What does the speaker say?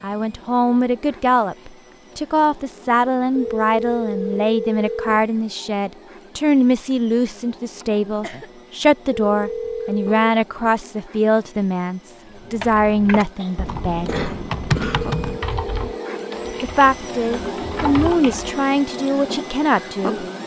I went home at a good gallop, took off the saddle and bridle and laid them in a cart in the shed, turned Missy loose into the stable, shut the door, and he ran across the field to the manse, desiring nothing but bed. The fact is, the moon is trying to do what she cannot do,